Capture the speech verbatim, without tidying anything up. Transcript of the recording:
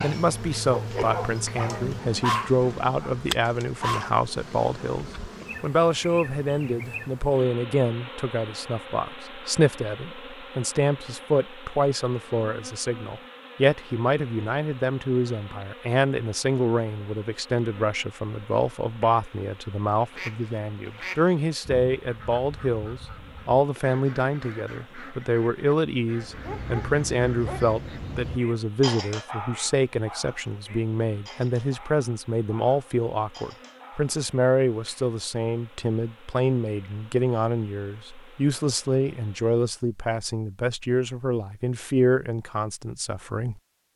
"Then it must be so," thought Prince Andrew, as he drove out of the avenue from the house at Bald Hills. When Balashov had ended, Napoleon again took out his snuff-box, sniffed at it, and stamped his foot twice on the floor as a signal. Yet he might have united them to his empire, and in a single reign would have extended Russia from the Gulf of Bothnia to the mouth of the Danube. During his stay at Bald Hills, all the family dined together, but they were ill at ease, and Prince Andrew felt that he was a visitor for whose sake an exception was being made, and that his presence made them all feel awkward. Princess Mary was still the same timid, plain maiden, getting on in years, uselessly and joylessly passing the best years of her life in fear and constant suffering.